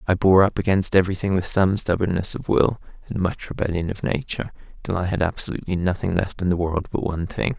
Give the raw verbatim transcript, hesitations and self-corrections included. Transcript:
I bore up against everything with some stubbornness of will and much rebellion of nature, till I had absolutely nothing left in the world but one thing,